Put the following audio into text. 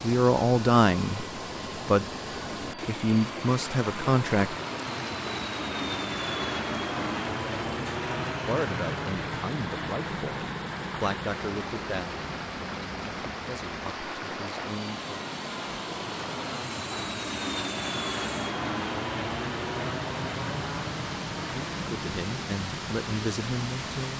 We are all dying, but if you must have a contract... Worried about one kind of life form. Black Doctor looked at Dad. As he puffed at his own pipe. Won't you go to him and let me visit him once in a while?